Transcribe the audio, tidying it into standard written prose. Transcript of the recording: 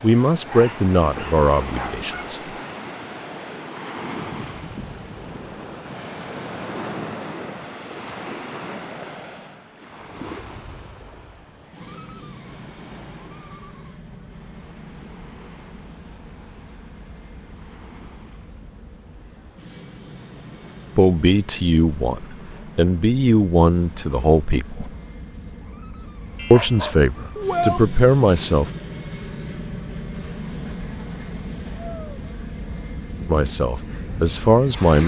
We must break the knot of our obligations. Be to you one, and be you one to the whole people. Fortune's favor, to prepare myself as far as my